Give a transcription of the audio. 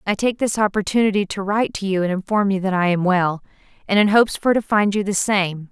I take this opportunity to write to you and inform you that I am well, and in hopes for to find you the same.